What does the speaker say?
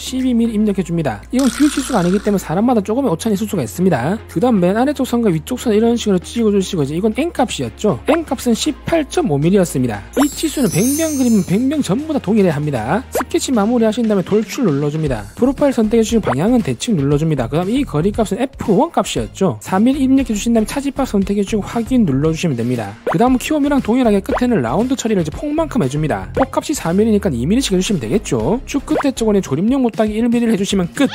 12mm 입력해줍니다. 이건 기울치수가 아니기 때문에 사람마다 조금의 오차는 있을 수가 있습니다. 그 다음 맨 아래쪽 선과 위쪽 선 이런 식으로 찍어주시고 이건 N값이었죠. N값은 18.5mm였습니다. 이 치수는 100명 그리면 100명 전부 다 동일해야 합니다. 스케치 마무리 하신 다음에 돌출 눌러줍니다. 프로파일 선택해주신 방향은 대칭 눌러줍니다. 그 다음 이 거리값은 F1 값이었죠. 4mm 입력해주신 다음에 차지파 선택해주시고 확인 눌러주시면 됩니다. 그 다음 키움이랑 동일하게 끝에는 라운드 처리를 이제 폭만큼 해줍니다. 폭값이 4mm니까 2mm씩 해주시면 되겠죠. 쭉 끝에 쪽은 조립용 못하기 1mm를 해주시면 끝!